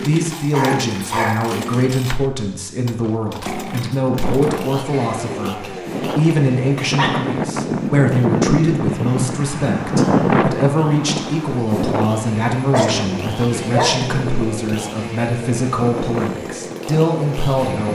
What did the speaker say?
These theologians have now a great importance in the world, and no poet or philosopher, even in ancient Greece, where they were treated with most respect, had ever reached equal applause and admiration with those wretched composers of metaphysical polemics. Still impelled,